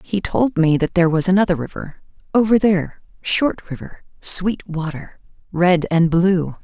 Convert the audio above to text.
He told me that there was another river, over there, Short River, sweet water, red and blue,